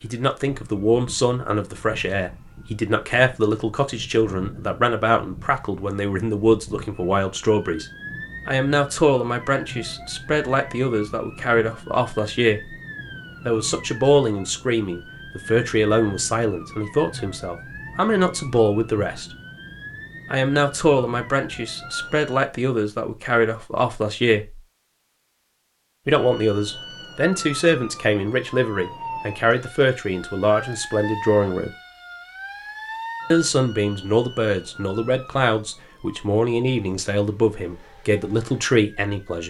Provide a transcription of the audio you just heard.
He did not think of the warm sun and of the fresh air. He did not care for the little cottage children that ran about and prattled when they were in the woods looking for wild strawberries. I am now tall and my branches spread like the others that were carried off last year. There was such a bawling and screaming, the fir tree alone was silent, and he thought to himself, am I not to bawl with the rest? I am now tall and my branches spread like the others that were carried off last year. We don't want the others. Then 2 servants came in rich livery and carried the fir tree into a large and splendid drawing room. Neither the sunbeams, nor the birds, nor the red clouds, which morning and evening sailed above him, gave the little tree any pleasure.